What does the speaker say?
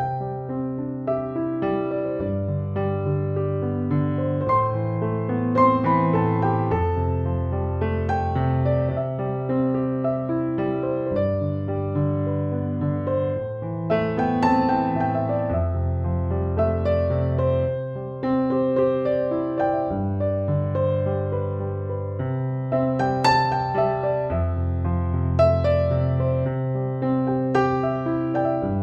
(no speech)